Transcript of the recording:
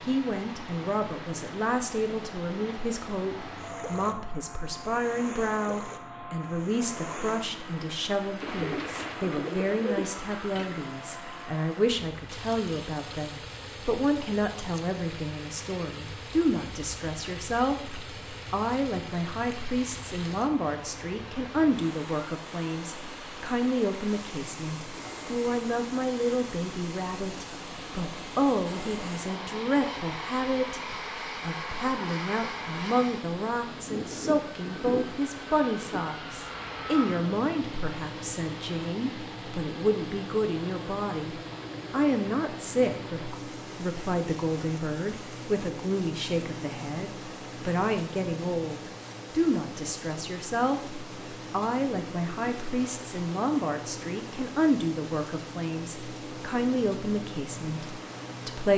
He went, and Robert was at last able to remove his coat, mop his perspiring brow, and release the crushed and dishevelled leaves. They were very nice tableaux, these, and I wish I could tell you about them, but one cannot tell everything in a story. Do not distress yourself. I, like my high priests in Lombard Street, can undo the work of flames. Kindly open the casement. Oh, I love my little baby rabbit, but oh, he has a dreadful habit of paddling out among the rocks and soaking both his bunny socks. In your mind, perhaps, said Jane, but it wouldn't be good in your body. I am not sick, replied the Golden Bird, with a gloomy shake of the head, but I am getting old. Do not distress yourself. I, like my high priests in Lombard Street, can undo the work of flames. Kindly open the casement. To play